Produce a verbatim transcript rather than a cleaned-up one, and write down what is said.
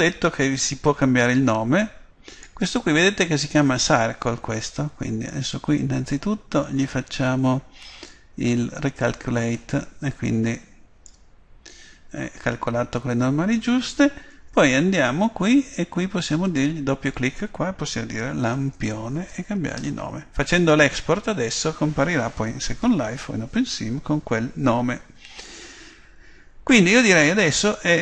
detto che si può cambiare il nome. Questo qui vedete che si chiama Circle, questo, quindi adesso qui innanzitutto gli facciamo il recalculate e quindi è calcolato con le normali giuste. Poi andiamo qui e qui possiamo dirgli doppio clic qua, possiamo dire lampione e cambiargli il nome. Facendo l'export adesso comparirà poi in Second Life o in OpenSim con quel nome. Quindi io direi adesso è